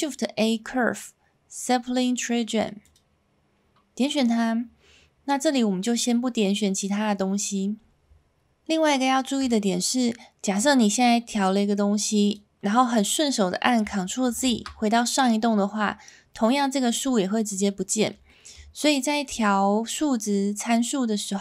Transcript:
Shift A Curve Sapling Tree Gem， 点选它。那这里我们就先不点选其他的东西。另外一个要注意的点是，假设你现在调了一个东西，然后很顺手的按 Ctrl+Z 回到上一栋的话，同样这个树也会直接不见。所以在调数值参数的时候，